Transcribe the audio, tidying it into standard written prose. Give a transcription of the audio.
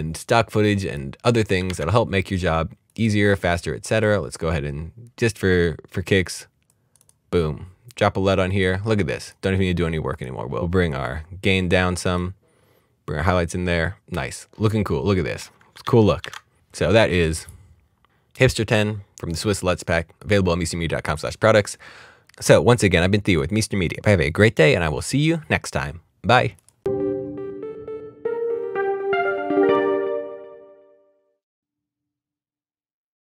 and stock footage and other things that'll help make your job easier, faster, etc. Let's go ahead and just for kicks, boom, drop a LUT on here. Look at this. Don't even need to do any work anymore. We'll bring our gain down some, bring our highlights in there. Nice, looking cool. Look at this. It's a cool look. So that is Hipster 10 from the Swiss LUTs pack, available at MeisterMedia.com/products. So once again, I've been Theo with Meister Media. Have a great day, and I will see you next time. Bye.